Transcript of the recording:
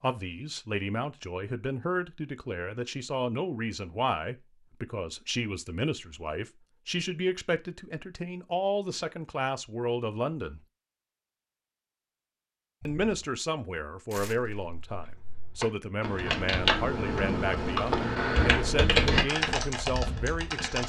Of these, Lady Mountjoy had been heard to declare that she saw no reason why, because she was the minister's wife, she should be expected to entertain all the second-class world of London and minister somewhere for a very long time, so that the memory of man hardly ran back beyond her, and it was said to have gained for himself very extensive